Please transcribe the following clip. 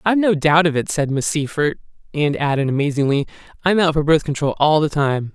"I've no doubt of it," said Miss Seyffert, and added amazingly, "I'm out for birth control all the time."